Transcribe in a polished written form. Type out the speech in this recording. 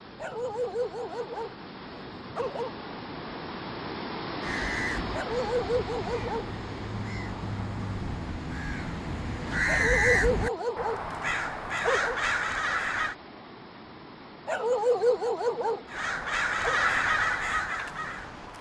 (no speech)